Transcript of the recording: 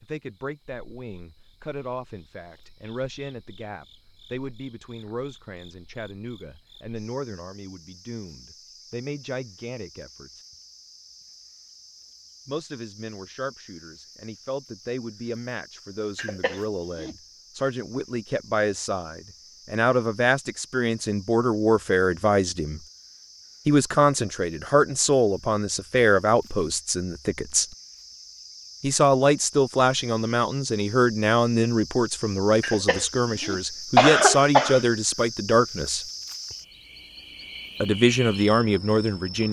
If they could break that wing, cut it off in fact, and rush in at the gap, they would be between Rosecrans and Chattanooga, and the Northern Army would be doomed. They made gigantic efforts. Most of his men were sharpshooters, and he felt that they would be a match for those whom the guerrilla led. Sergeant Whitley kept by his side, and out of a vast experience in border warfare advised him. He was concentrated, heart and soul, upon this affair of outposts in the thickets. He saw lights still flashing on the mountains, and he heard now and then reports from the rifles of the skirmishers, who yet sought each other despite the darkness. A division of the Army of Northern Virginia